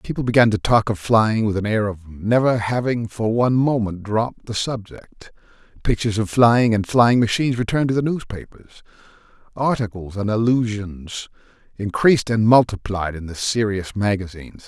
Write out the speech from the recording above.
People began to talk of flying with an air of never having for one moment dropped the subject. Pictures of flying and flying machines returned to the newspapers. Articles and allusions increased and multiplied in the serious magazines.